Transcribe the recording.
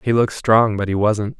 He looked strong, but he wasn't.